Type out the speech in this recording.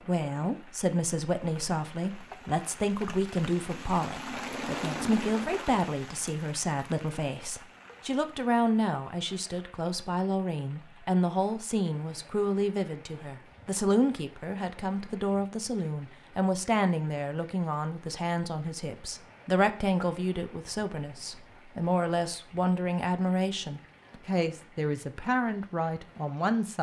"Well," said Mrs. Whitney softly, "let's think what we can do for Polly. It makes me feel very badly to see her sad little face." She looked around now as she stood close by Lorraine, and the whole scene was cruelly vivid to her. The saloon keeper had come to the door of the saloon, and was standing there looking on with his hands on his hips. The rectangle viewed it with soberness, and more or less wondering admiration. "Case there is apparent right on one side